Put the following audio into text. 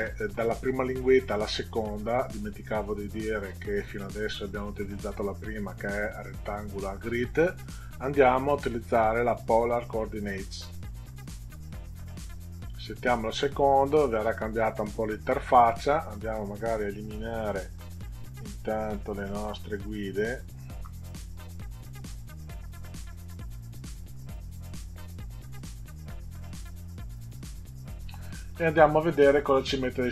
dalla prima linguetta alla seconda, dimenticavo di dire che fino adesso abbiamo utilizzato la prima, che è Rectangular Grid. Andiamo a utilizzare la Polar Coordinates. Settiamo il secondo, verrà cambiata un po' l'interfaccia. Andiamo magari a eliminare intanto le nostre guide. E andiamo a vedere cosa ci mette